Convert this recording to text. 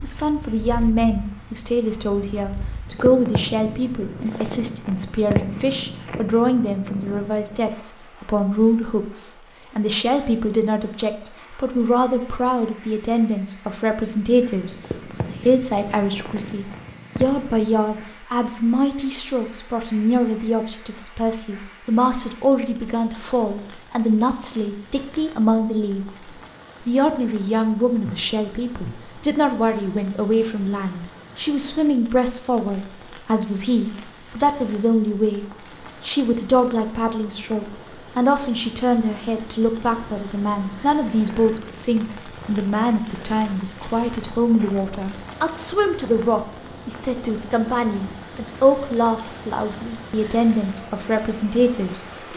It's fun for the young men who stay restored here to go with the shell people and assist in spearing fish or drawing them from the river's depths upon rude hooks. And the shell people did not object, but were rather proud of the attendance of representatives of the hillside aristocracy. Yard by yard, Ab's mighty strokes brought him nearer the object of his pursuit. The mast had already begun to fall, and the nuts lay thickly among the leaves. The ordinary young woman of the shell people did not worry when away from land. She was swimming breast forward, as was he, for that was his only way, she with a dog-like paddling stroke, and often she turned her head to look backward at the man. None of these boats could sink, and the man of the time was quite at home in the water. "I'll swim to the rock," he said to his companion, and Oak laughed loudly. The attendance of representatives